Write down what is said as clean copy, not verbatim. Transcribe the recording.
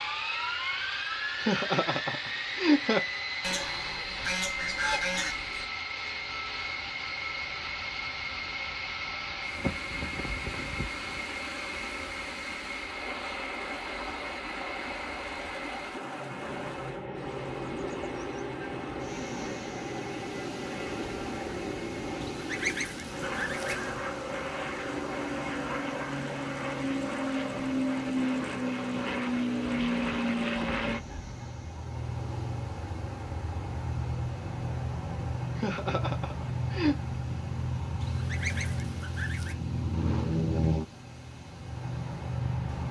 (no speech)